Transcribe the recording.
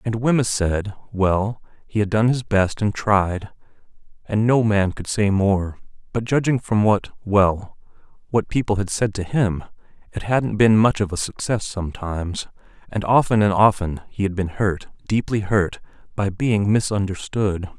And Wemyss said, well, he had done his best and tried, and no man could say more, but judging from what people had said to him, it hadn't been much of a success sometimes, and often he had been hurt, deeply hurt, by being misunderstood.